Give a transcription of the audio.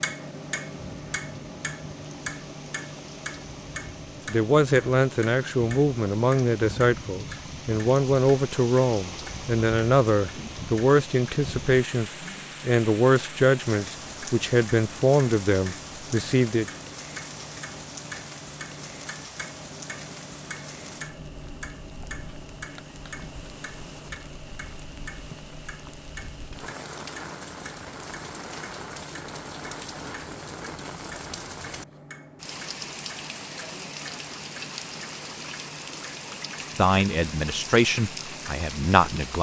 There was at length an actual movement among their disciples, and one went over to Rome, and then another. The worst anticipations and the worst judgments which had been formed of them received it. Thine administration I have not neglected.